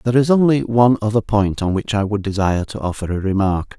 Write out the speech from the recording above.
There is only one other point on which I would desire to offer a remark.